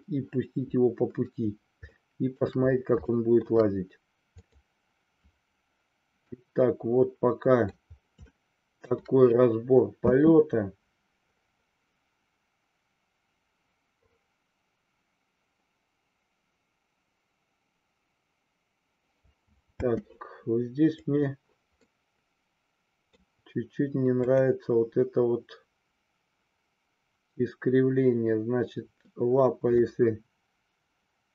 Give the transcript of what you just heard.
и пустить его по пути. И посмотреть, как он будет лазить. Так, вот пока такой разбор полета. Так, вот здесь мне чуть-чуть не нравится вот это вот искривление. Значит, лапа, если